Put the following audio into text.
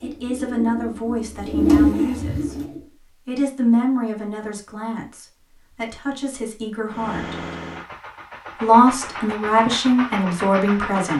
It is of another voice that he now uses. It is the memory of another's glance that touches his eager heart, lost in the ravishing and absorbing present.